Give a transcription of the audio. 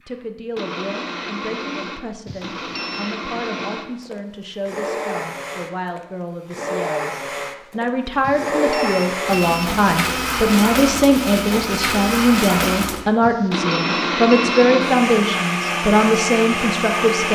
took a deal of will and breaking of precedent on the part of all concerned to show this girl, the wild girl of the Sierras. And I retired from the field a long time. But now this same Eggers is founding in Denver an art museum from its very foundations, but on the same constructive scale.